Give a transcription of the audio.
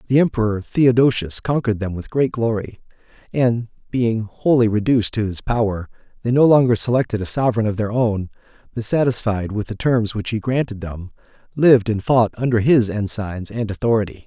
The Emperor Theodosius conquered them with great glory, and, being wholly reduced to his power, they no longer selected a sovereign of their own, but satisfied with the terms which he granted them, lived and fought under his ensigns and authority.